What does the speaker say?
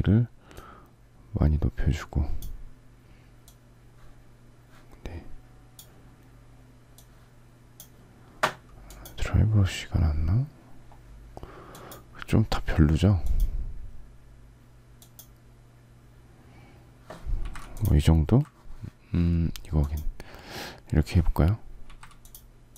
여기를 많이 높여주고, 네. 드라이 브러쉬가 낫나? 좀 다 별로죠? 뭐 이 정도? 이거 이렇게 해볼까요?